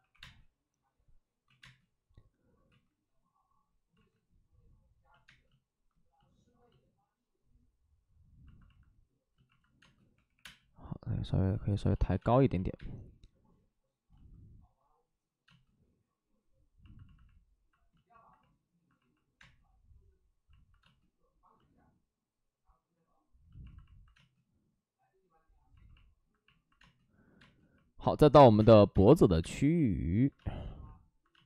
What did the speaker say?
好，可以稍微抬高一点点。好，再到我们的脖子的区域。